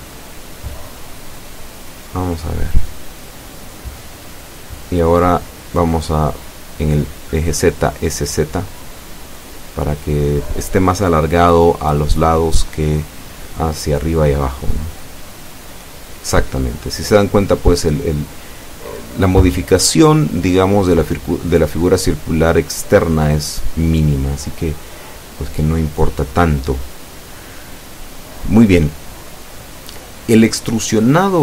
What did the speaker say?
Vamos a ver. Y ahora vamos a en el eje Z, SZ, para que esté más alargado a los lados que hacia arriba y abajo, ¿no? Exactamente. Si se dan cuenta, pues la modificación, digamos, de la figura circular externa es mínima, así que pues que no importa tanto. Muy bien. El extrusionado